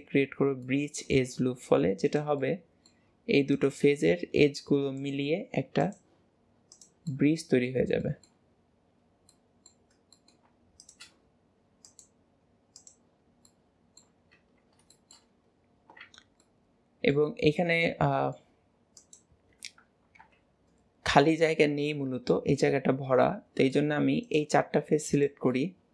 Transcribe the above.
Create করব bridge age loop ফলে, যেটা হবে এই দুটো ফেজের এজগুলো মিলিয়ে একটা ব্রিজ তৈরি হয়ে যাবে। এবং এখানে খালি জায়গা নেই, মূলত এই জায়গাটা ভরা, তো এই জন্য আমি এই 4টা ফেজ সিলেক্ট করি,